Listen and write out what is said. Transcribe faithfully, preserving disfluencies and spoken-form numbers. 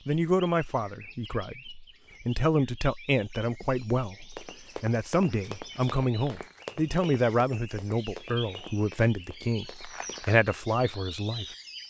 "Then you go to my father," he cried, "and tell him to tell Aunt that I'm quite well, and that some day I'm coming home. They tell me that Robin Hood's a noble earl who offended the king, and had to fly for his life.